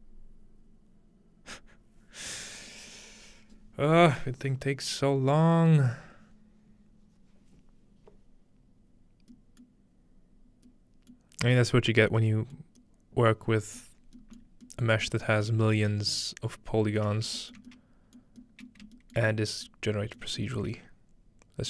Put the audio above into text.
Everything takes so long. I mean, that's what you get when you work with a mesh that has millions of polygons and is generated procedurally. That's